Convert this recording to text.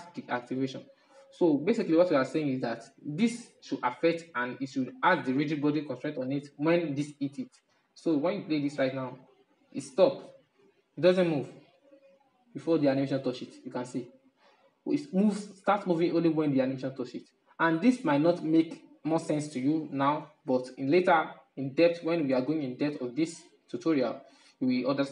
the activation. So basically what we are saying is that this should affect and it should add the rigid body constraint on it when this hits it. So when you play this right now, it stops. It doesn't move before the animation touches it. You can see. It starts moving only when the animation touches it. And this might not make more sense to you now, but in depth, when we are going in depth of this tutorial, we will understand.